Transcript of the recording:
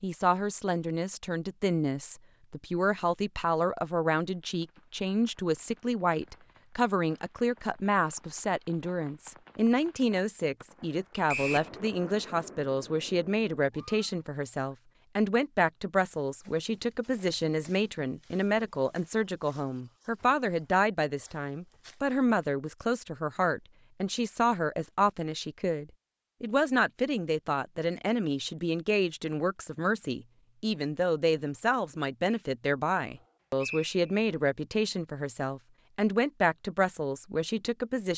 He saw her slenderness turn to thinness. The pure, healthy pallor of her rounded cheek changed to a sickly white, covering a clear-cut mask of set endurance. In 1906, Edith Cavell left the English hospitals where she had made a reputation for herself and went back to Brussels, where she took a position as matron in a medical and surgical home. Her father had died by this time, but her mother was close to her heart, and she saw her as often as she could. It was not fitting, they thought, that an enemy should be engaged in works of mercy, even though they themselves might benefit thereby. Where she had made a reputation for herself and went back to Brussels, where she took a position